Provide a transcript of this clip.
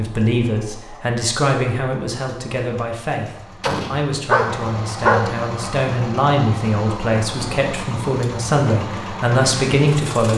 believers and describing how it was held together by faith. I was trying to understand how the stone and lime of the old place was kept from falling asunder, and thus beginning to follow